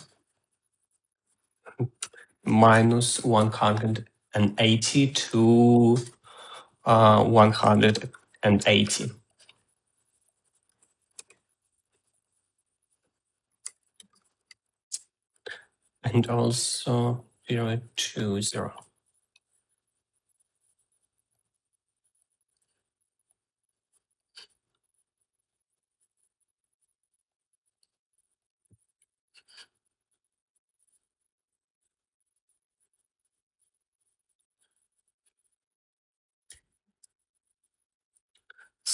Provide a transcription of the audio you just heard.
minus 180 to 180. And also 0.20.